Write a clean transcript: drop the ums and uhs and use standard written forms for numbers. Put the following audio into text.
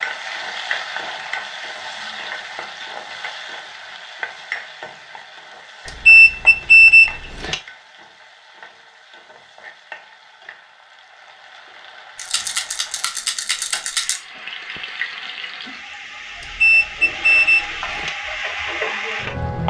(no speech)